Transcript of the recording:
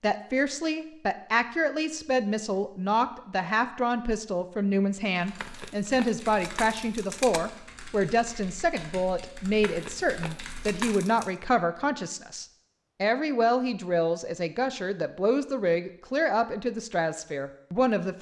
That fiercely but accurately sped missile knocked the half-drawn pistol from Newman's hand and sent his body crashing to the floor, where Dustin's second bullet made it certain that he would not recover consciousness. Every well he drills is a gusher that blows the rig clear up into the stratosphere, one of the